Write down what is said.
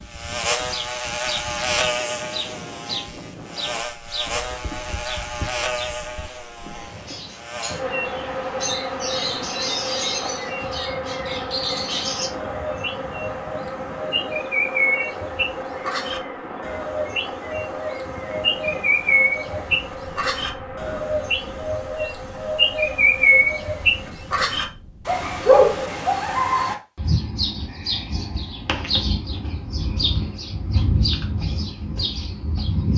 (no speech)